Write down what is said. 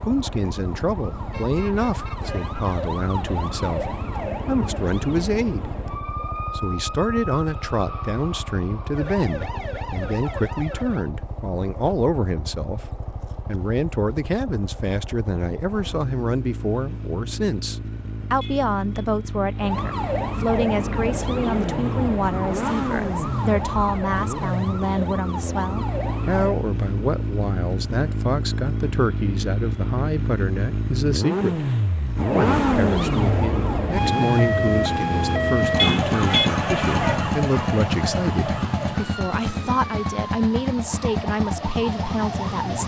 "Coonskin's in trouble, plain enough," said Pod aloud to himself. "I must run to his aid." So he started on a trot downstream to the bend, and then quickly turned, falling all over himself, and ran toward the cabins faster than I ever saw him run before or since. Out beyond, the boats were at anchor, floating as gracefully on the twinkling water as seabirds, their tall masts bowing landward on the swell. How or by what wiles that fox got the turkeys out of the high butternut is a secret. One Irish evening, next morning Coonskin was the first to return from fishing and looked much excited. "Before I thought I did, I made a mistake, and I must pay the penalty of that mistake.